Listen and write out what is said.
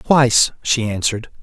"Twice," she answered.